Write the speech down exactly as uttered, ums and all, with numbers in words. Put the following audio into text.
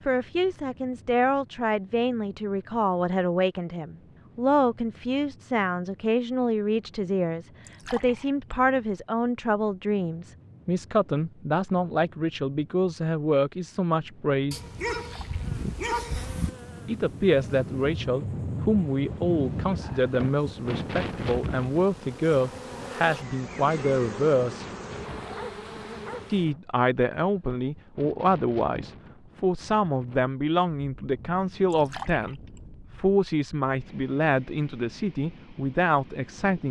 For a few seconds Daryl tried vainly to recall what had awakened him. Low, confused sounds occasionally reached his ears, but they seemed part of his own troubled dreams. Miss Cotton does not like Rachel because her work is so much praised. It appears that Rachel, whom we all consider the most respectable and worthy girl, has been quite the reverse. Either openly or otherwise, for some of them belonging to the Council of Ten, forces might be led into the city without exciting